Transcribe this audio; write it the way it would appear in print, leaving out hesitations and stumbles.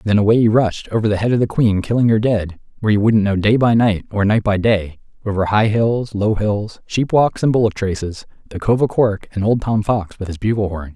Then away he rushed over the head of the queen, killing her dead, where you wouldn't know day by night or night by day, over high hills, low hills, sheep walks and bullock traces, the cove of Cork and old Tom Fox with his bugle horn.